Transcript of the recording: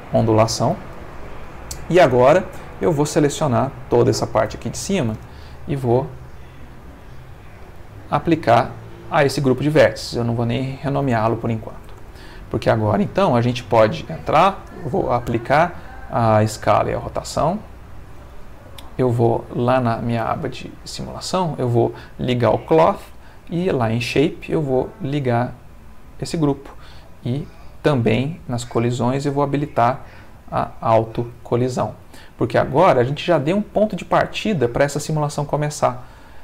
ondulação. E agora eu vou selecionar toda essa parte aqui de cima e vou aplicar a esse grupo de vértices. Eu não vou nem renomeá-lo por enquanto, porque agora então a gente pode entrar, eu vou aplicar a escala e a rotação, eu vou lá na minha aba de simulação, eu vou ligar o Cloth e lá em Shape eu vou ligar esse grupo. E também nas colisões eu vou habilitar a autocolisão, porque agora a gente já deu um ponto de partida para essa simulação começar.